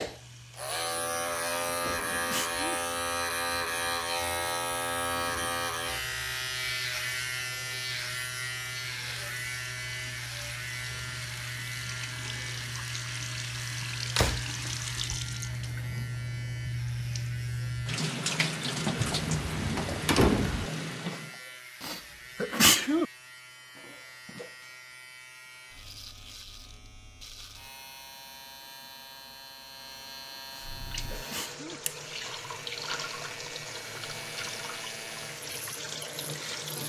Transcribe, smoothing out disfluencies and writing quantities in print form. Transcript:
(no speech)